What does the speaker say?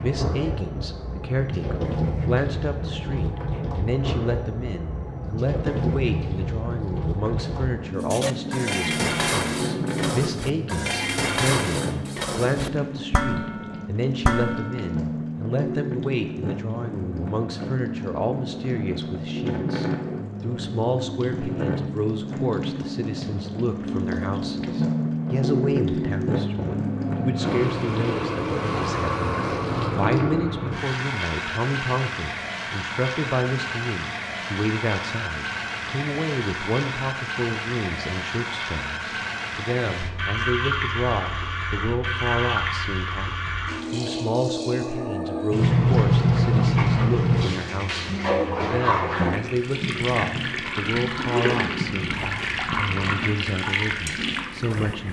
Miss Aikens, the caretaker, glanced up the street, and then she let them in, and left them to wait in the drawing room amongst furniture all mysterious for the house. Miss Aikens, the caretaker, glanced up the street, and then she let them in, and left them to wait in the drawing room amongst furniture all mysterious with sheets. Through small square panes of rose quartz the citizens looked from their houses. He has a way with tapestry. You would scarcely notice that the place had been. 5 minutes before midnight, Tommy Thompson, instructed by Mr. Lee, who waited outside, came away with 1 pocketful of rings and church stones. To them, as they looked abroad, the world far off seemed happy. Through small square panes of rose quartz the citizens looked from their houses. To them, as they looked abroad, the world far off seemed happy. And when he gives out a ribbon, so much